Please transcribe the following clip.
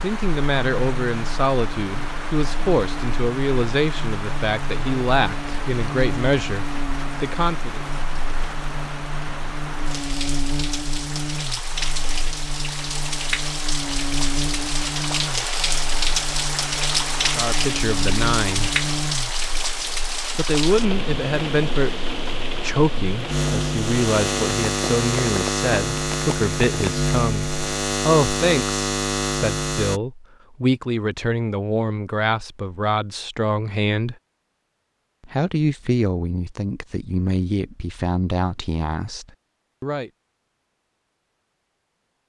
Thinking the matter over in solitude, he was forced into a realization of the fact that he lacked, in a great measure, the confidence. Our picture of the 9. But they wouldn't if it hadn't been for choking, as he realized what he had so nearly said. Hooker bit his tongue. "Oh, thanks," said Phil, weakly returning the warm grasp of Rod's strong hand. "How do you feel when you think that you may yet be found out?" he asked. "Right.